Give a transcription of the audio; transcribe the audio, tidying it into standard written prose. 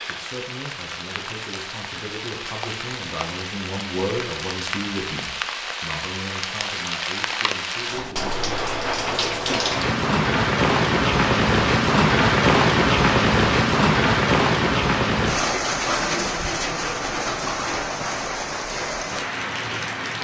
It certainly has the mediated responsibility of publishing and diluting one word or one cue written, not only on account of my age-given privilege of introducing the subject of my work, but also because of my responsibility to the public.